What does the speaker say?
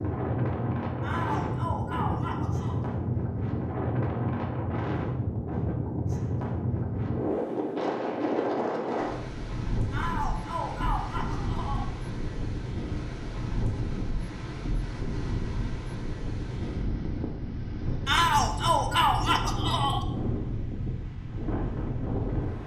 (no speech)